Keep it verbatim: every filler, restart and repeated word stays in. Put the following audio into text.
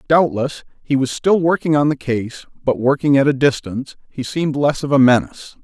Doubtless, he was still working on the case, but working at a distance, he seemed less of a menace.